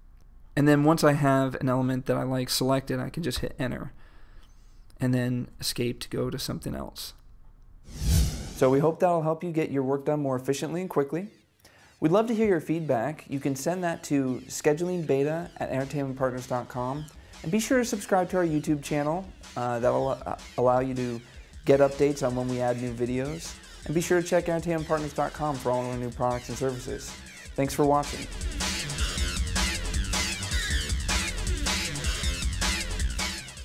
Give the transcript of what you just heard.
And then once I have an element that I like selected, I can just hit enter and then escape to go to something else. So we hope that'll help you get your work done more efficiently and quickly. We'd love to hear your feedback. You can send that to schedulingbeta@entertainmentpartners.com, and be sure to subscribe to our YouTube channel. That'll allow you to get updates on when we add new videos. And be sure to check entertainmentpartners.com for all our new products and services. Thanks for watching.